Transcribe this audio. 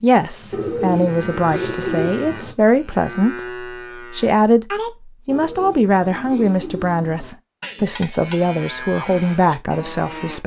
"Yes," Annie was obliged to say, "it's very pleasant." She added, "You must all be rather hungry, Mr. Brandreth," with the persistence of the others, who were holding back out of self-respect.